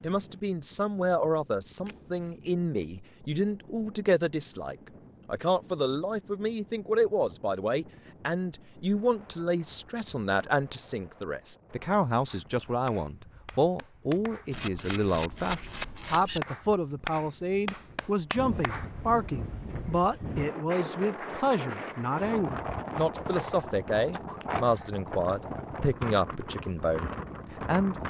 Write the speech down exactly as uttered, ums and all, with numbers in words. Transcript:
There must have been somewhere or other something in me you didn't altogether dislike. I can't for the life of me think what it was, by the way, and you want to lay stress on that and to sink the rest. The cow house is just what I want, but all it is a little old-fashioned. Up at the foot of the palisade was jumping, barking, but it was with pleasure, not anger. Not philosophic, eh? Marsden inquired, picking up a chicken bone. And